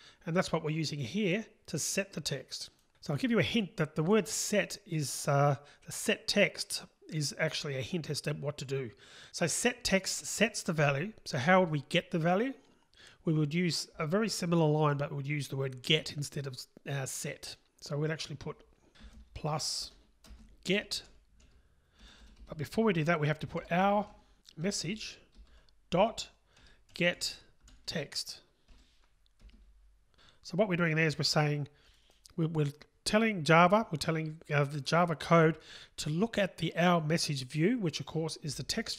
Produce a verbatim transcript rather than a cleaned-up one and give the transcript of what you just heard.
And that's what we're using here to set the text. So I'll give you a hint that the word set is, uh, the set text is actually a hint as to what to do. So set text sets the value. So how would we get the value? We would use a very similar line, but we would use the word get instead of uh, set. So we'd actually put plus get. But before we do that, we have to put our message dot get text. So what we're doing there is we're saying, we're, we're telling Java, we're telling uh, the Java code to look at the our message view, which of course is the text